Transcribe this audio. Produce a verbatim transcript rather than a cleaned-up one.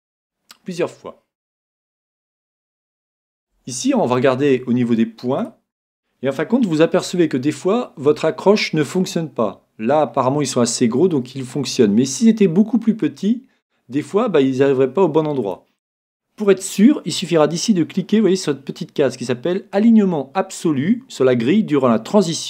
plusieurs fois. Ici, on va regarder au niveau des points. Et en fin de compte, vous apercevez que des fois, votre accroche ne fonctionne pas. Là, apparemment, ils sont assez gros, donc ils fonctionnent. Mais s'ils étaient beaucoup plus petits, des fois, bah, ils n'arriveraient pas au bon endroit. Pour être sûr, il suffira d'ici de cliquer, vous voyez, sur cette petite case qui s'appelle « Alignement absolu » sur la grille durant la transition.